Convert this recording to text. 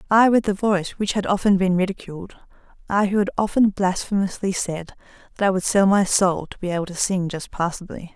I with the voice which had often been ridiculed, I who had often blasphemously said that I would sell my soul to be able to sing just passably.